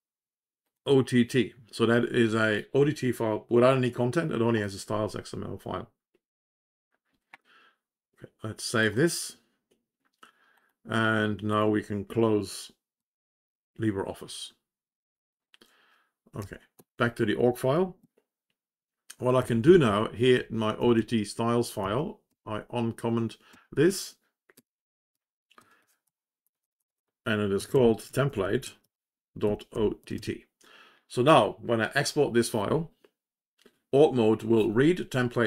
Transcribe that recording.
OTT. So that is a OTT file without any content. It only has a styles XML file. Okay, let's save this. And now we can close LibreOffice. Okay, back to the org file. What I can do now here in my ODT styles file, I uncomment this, and it is called template.ott. So now when I export this file, org mode will read template